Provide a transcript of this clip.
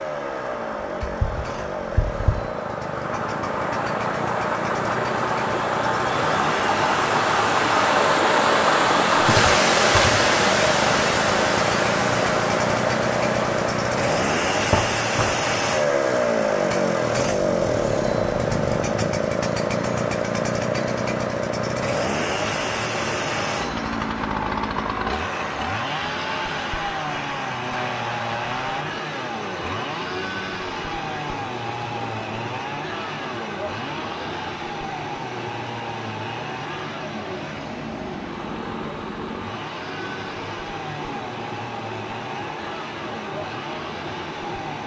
(no speech)